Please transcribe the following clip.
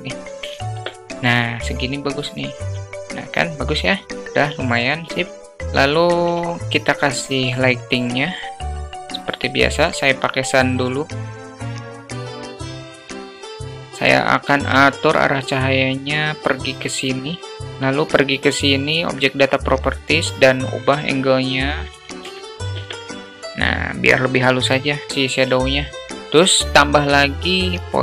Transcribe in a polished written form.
nih. Nah segini bagus nih. Nah kan bagus ya, udah lumayan, sip. Lalu kita kasih lightingnya seperti biasa. Saya pakai sun dulu. Saya akan atur arah cahayanya pergi ke sini, lalu pergi ke sini, object data properties, dan ubah angle-nya. Nah biar lebih halus saja si shadow-nya. Terus tambah lagi